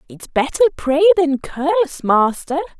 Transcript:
It's better pray than curse, master.